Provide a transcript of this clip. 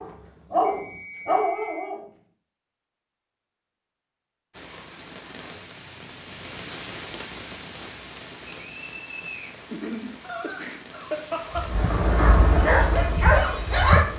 (no speech)